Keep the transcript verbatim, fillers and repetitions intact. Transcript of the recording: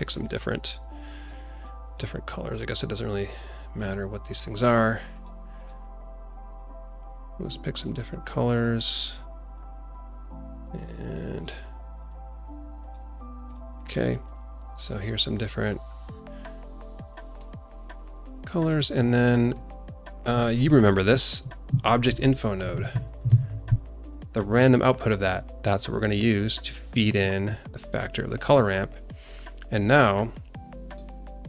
pick some different different colors. I guess it doesn't really matter what these things are. Let's pick some different colors. And okay, so here's some different colors. And then uh, you remember this object info node, the random output of that, that's what we're going to use to feed in the factor of the color ramp. And now